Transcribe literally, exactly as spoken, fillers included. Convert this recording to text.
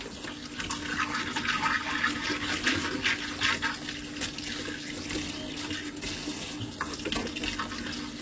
(no speech)